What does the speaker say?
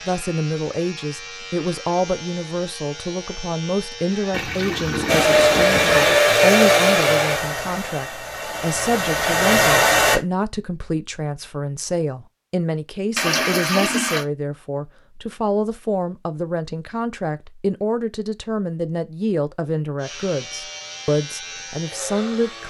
Thus, in the Middle Ages, it was all but universal to look upon most indirect agents as exchangeable only under the renting contract, as subject to renting, but not to complete transfer and sale. In many cases, it is necessary, therefore, to follow the form of the renting contract in order to determine the net yield of indirect goods, and if sunlit